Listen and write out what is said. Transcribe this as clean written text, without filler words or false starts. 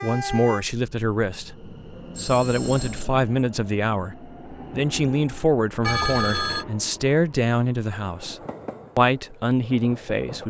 Once more she lifted her wrist, saw that it wanted 5 minutes of the hour. Then she leaned forward from her corner and stared down into the house. White, unheeding face